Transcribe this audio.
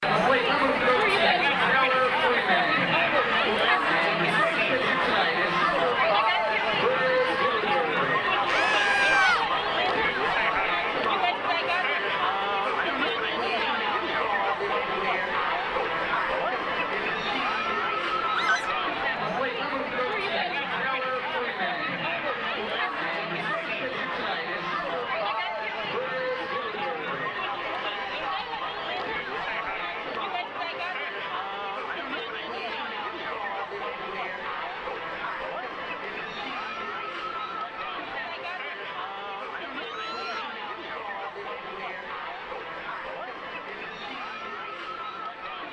(no speech)